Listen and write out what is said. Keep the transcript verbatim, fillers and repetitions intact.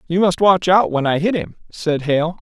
"You must watch out when I hit him," said Hale.